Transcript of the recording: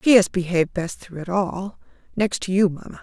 He has behaved best through it all, next to you, Mama.